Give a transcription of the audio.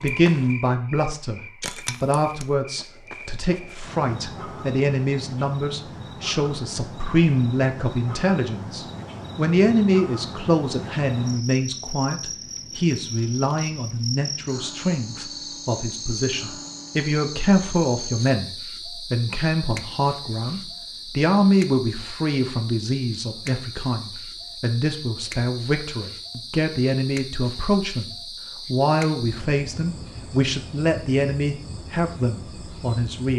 begin by bluster, but afterwards to take fright at the enemy's numbers shows a supreme lack of intelligence. When the enemy is close at hand and remains quiet, he is relying on the natural strength of his position. If you are careful of your men and camp on hard ground, the army will be free from disease of every kind, and this will spell victory. Get the enemy to approach them. While we face them, we should let the enemy have them on his rear.